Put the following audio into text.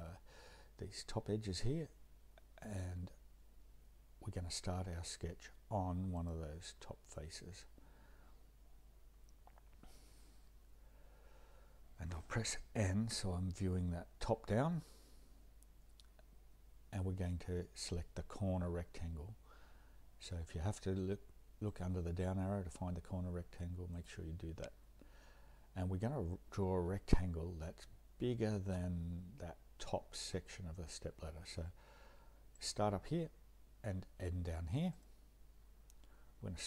these top edges here, and we're going to start our sketch on one of those top faces. And I'll press N so I'm viewing that top down, and we're going to select the corner rectangle. So if you have to look under the down arrow to find the corner rectangle, make sure you do that. And we're going to draw a rectangle that's bigger than that top section of the stepladder. So start up here and end down here. We're going to